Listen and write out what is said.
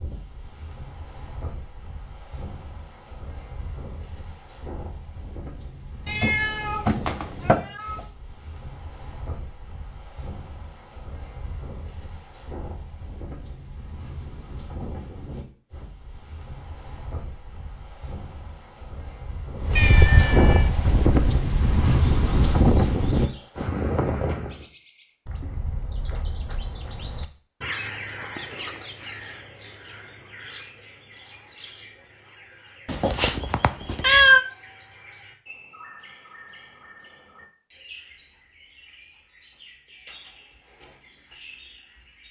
(no speech)